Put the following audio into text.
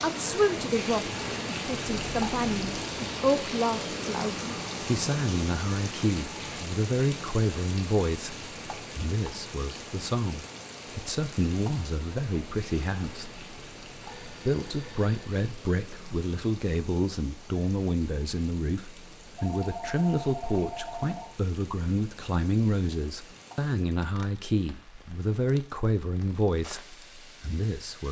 I'll swim to the rock, petite companion. Oak laughed loudly. He sang in a high key, with a very quavering voice. This was the song. It certainly was a very pretty house. Built of bright red brick, with little gables and dormer windows in the roof, and with a trim little porch quite overgrown with climbing roses. Sang in a high key, with a very quavering voice. And this was